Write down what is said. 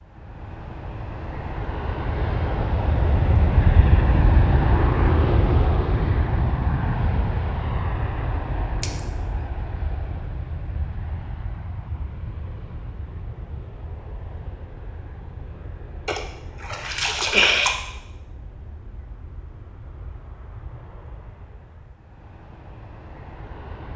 (no speech)